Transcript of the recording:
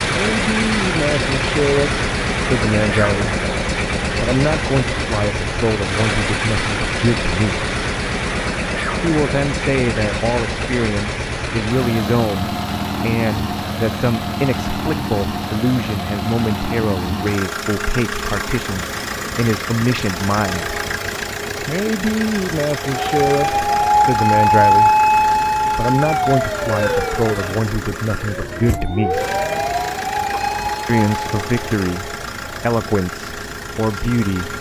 Maybe National Sheriff, said the man dryly. But I'm not going to fly a patrol that won't do this message good to me. He will then say that all experience is really his own, and that some inexplicable illusion has momentarily raised opaque partitions in his omniscient mind. Maybe, Master Sheriff, said the man dryly, but I'm not going to fly a patrol of one who did nothing but good to me. Experience for victory, eloquence, or beauty